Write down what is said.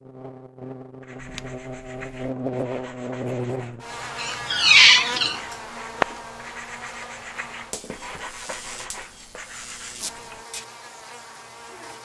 (no speech)